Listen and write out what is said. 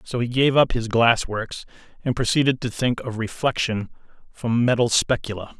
So he gave up his glass works and proceeded to think of reflection from metal specula.